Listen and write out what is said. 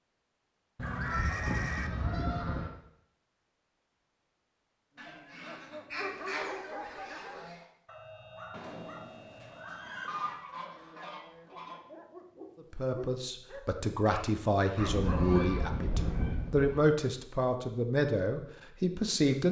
Purpose but to gratify his unruly appetite. The remotest part of the meadow he perceived